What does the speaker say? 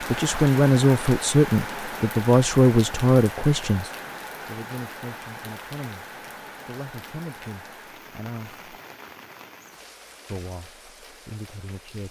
But just when Ranazaur felt certain that the Viceroy was tired of questions of administration and economy, the latter summoned him and asked for a while, indicating a chair